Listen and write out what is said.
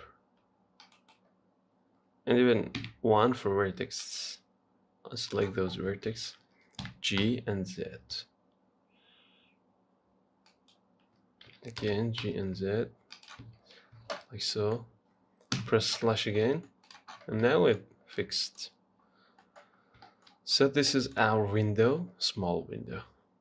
and even 1 for vertex. I'll select those vertex G and Z. Again, G and Z, like so. Press slash again, and now it fixed. So this is our window, small window.